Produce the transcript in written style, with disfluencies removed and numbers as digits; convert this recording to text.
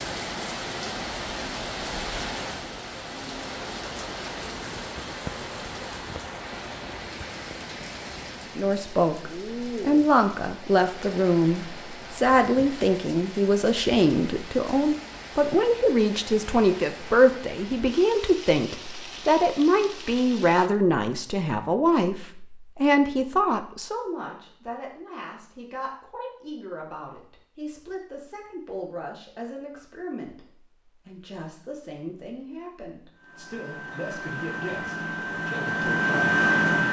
nor spoke, and Vanka left the room, sadly thinking he was ashamed to own. But when he reached his 25th birthday, he began to think that it might be rather nice to have a wife, and he thought so much that at last he got quite eager about it. He split the second bulrush as an experiment, and just the same thing happened. Still, Les could hit yes, whichever played hard.